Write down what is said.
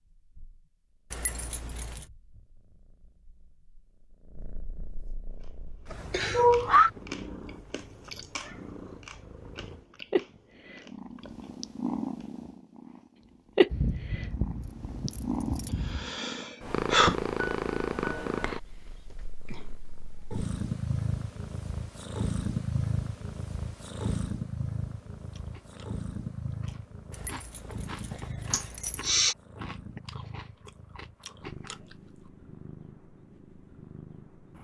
(no speech)